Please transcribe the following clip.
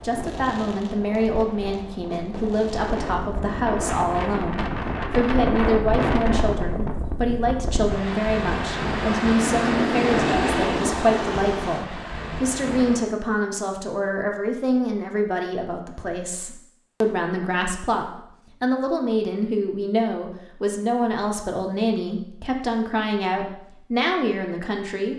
Just at that moment, the merry old man came in, who lived up atop of the house all alone, for he had neither wife nor children, but he liked children very much, and knew so many fairy tales that it was quite delightful. Mr. Green took upon himself to order everything and everybody about the place round the grass plot, and the little maiden, who, we know, was no one else but old Nanny, kept on crying out, "Now we are in the country,